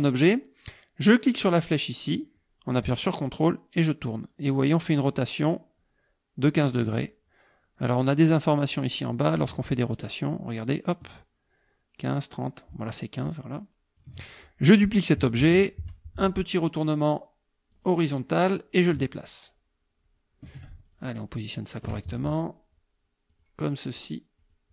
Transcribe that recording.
objet, je clique sur la flèche ici, en appuyant sur CTRL et je tourne. Et vous voyez, on fait une rotation de 15 degrés. Alors on a des informations ici en bas lorsqu'on fait des rotations. Regardez, hop, 15, 30, voilà c'est 15, voilà. Je duplique cet objet, un petit retournement horizontal et je le déplace. Allez, on positionne ça correctement, comme ceci.